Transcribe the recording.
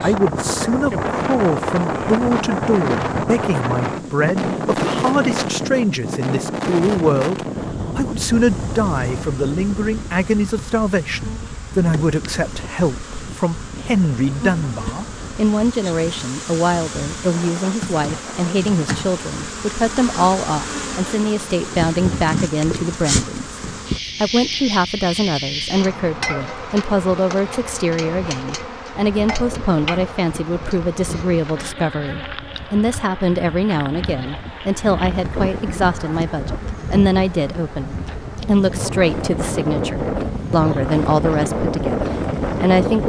I would sooner crawl from door to door, begging my bread of the hardest strangers in this cruel world. I would sooner die from the lingering agonies of starvation than I would accept help from Henry Dunbar. In one generation, a wilder, ill-using his wife and hating his children, would cut them all off and send the estate bounding back again to the Brandons. I went through 6 others and recurred to it, and puzzled over its exterior again, and again postponed what I fancied would prove a disagreeable discovery. And this happened every now and again, until I had quite exhausted my budget, and then I did open it, and looked straight to the signature, longer than all the rest put together, and I think